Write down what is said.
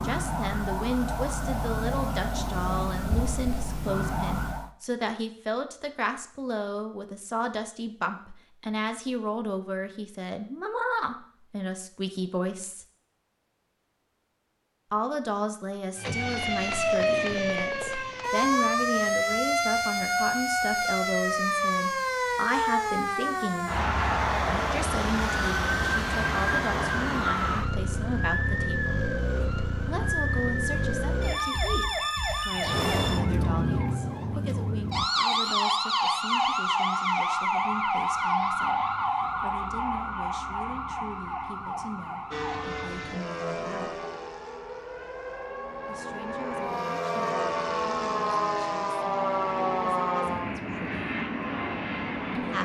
Just then the wind twisted the little Dutch doll and loosened his clothespin, so that he filled the grass below with a sawdusty bump, and as he rolled over, he said, "Mama!" in a squeaky voice. All the dolls lay as still as mice for a few minutes. Then Raggedy Ann raised up on her cotton-stuffed elbows and said, "I have been thinking." After setting the table, she took all the dolls from the line and placed them about the table. "Let's all go in search of something to eat," cried all the other dollies. Quick as a wink, all the dolls took the same positions in which they had been placed on the set, for they did not wish really truly people to know that they could not help. The stranger was a